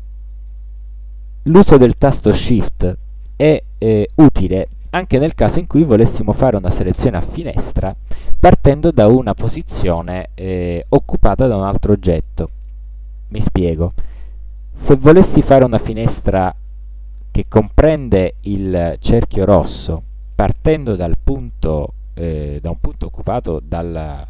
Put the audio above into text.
l'uso del tasto Shift è utile anche nel caso in cui volessimo fare una selezione a finestra partendo da una posizione occupata da un altro oggetto. Mi spiego. Se volessi fare una finestra che comprende il cerchio rosso partendo da un punto occupato dal